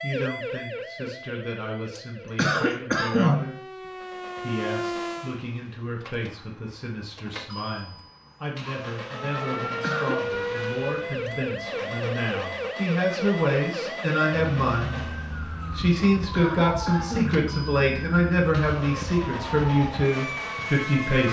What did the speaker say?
You don't think, sister, that I was simply afraid of the water? He asked, looking into her face with a sinister smile. I've never been stronger and more convinced than now. She has her ways, and I have mine. She seems to have got some secrets of late, and I never have any secrets from you two. 50 paces